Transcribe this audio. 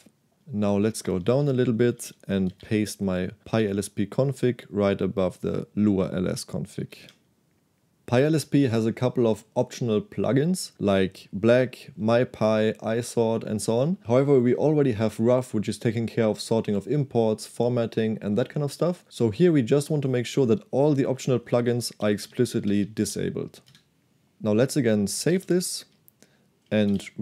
Now let's go down a little bit and paste my PyLSP config right above the Lua LS config. PyLSP has a couple of optional plugins like Black, MyPy, iSort and so on. However, we already have Rough, which is taking care of sorting of imports, formatting and that kind of stuff. So here we just want to make sure that all the optional plugins are explicitly disabled. Now let's again save this and